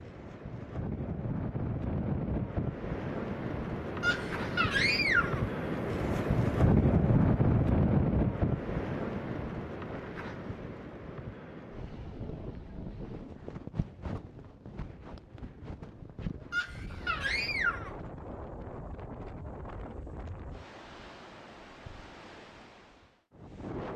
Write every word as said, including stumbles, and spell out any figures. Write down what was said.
(no speech)